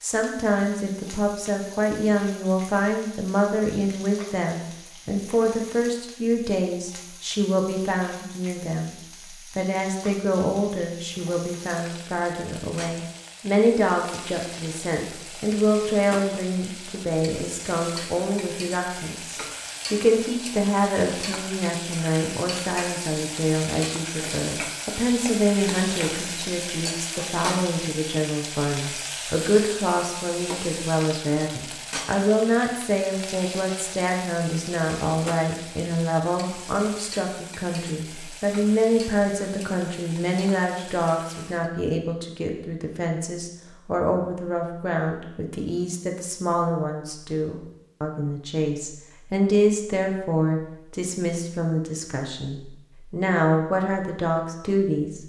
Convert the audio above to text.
Sometimes, if the pups are quite young, you will find the mother in with them, and for the first few days she will be found near them. But as they grow older, she will be found farther away. Many dogs object to the scent, and will trail and bring to bay a skunk only with reluctance. You can teach the habit of turning after night or silence on the trail as you prefer. A Pennsylvania hunter could choose the following to the general fund: a good cross for mink as well as rabbit. I will not say a full-blood staghound is not all right in a level, unobstructed country, but in many parts of the country, many large dogs would not be able to get through the fences or over the rough ground with the ease that the smaller ones do in the chase, and is, therefore, dismissed from the discussion. Now, what are the dog's duties?